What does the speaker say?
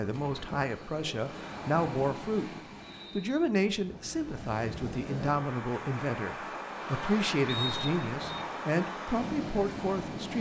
the Most High of Prussia, now bore fruit. The German nation sympathized with the indomitable inventor, appreciated his genius, and promptly poured forth